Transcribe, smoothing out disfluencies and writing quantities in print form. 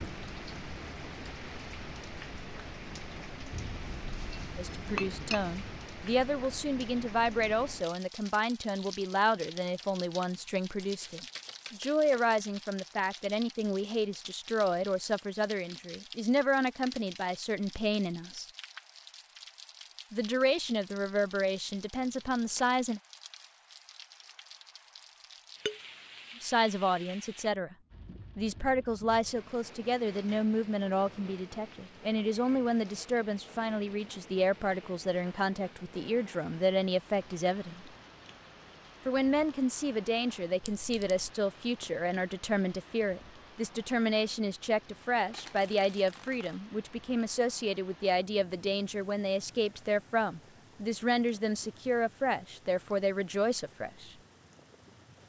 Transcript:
Is to produce tone. The other will soon begin to vibrate also, and the combined tone will be louder than if only one string produced it. Joy arising from the fact that anything we hate is destroyed or suffers other injury is never unaccompanied by a certain pain in us. The duration of the reverberation depends upon the size of audience, etc. These particles lie so close together that no movement at all can be detected, and it is only when the disturbance finally reaches the air particles that are in contact with the eardrum that any effect is evident. For when men conceive a danger, they conceive it as still future and are determined to fear it. This determination is checked afresh by the idea of freedom, which became associated with the idea of the danger when they escaped therefrom. This renders them secure afresh, therefore they rejoice afresh.